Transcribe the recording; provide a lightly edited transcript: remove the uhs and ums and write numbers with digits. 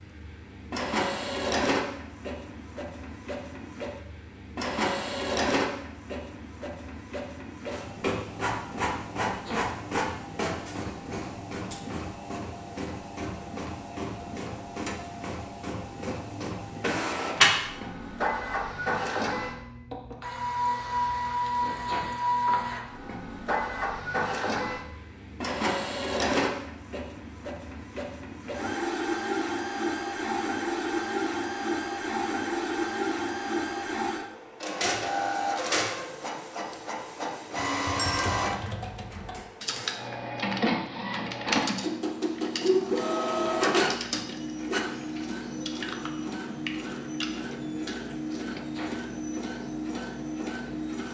(no speech)